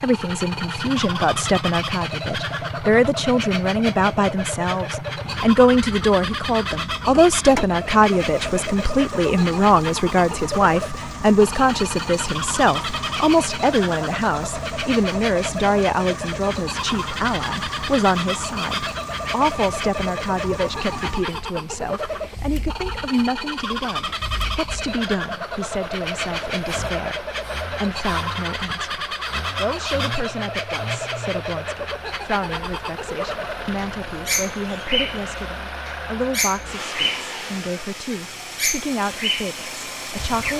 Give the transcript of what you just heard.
Everything's in confusion, thought Stepan Arkadyevitch. There are the children running about by themselves. And going to the door, he called them. Although Stepan Arkadyevitch was completely in the wrong as regards his wife, and was conscious of this himself, almost everyone in the house, even the nurse, Darya Alexandrovna's chief ally, was on his side. Awful, Stepan Arkadyevitch kept repeating to himself, and he could think of nothing to be done. What's to be done, he said to himself in despair, and found no answer. Well, show the person up at once, said Oblonsky, frowning with vexation. The mantelpiece where he had put it yesterday, a little box of sweets, and gave her two, picking out her favorites, a chocolate